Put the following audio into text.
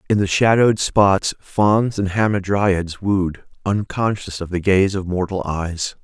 In the shadowed spots, fauns and hamadryads wooed, unconscious of the gaze of mortal eyes.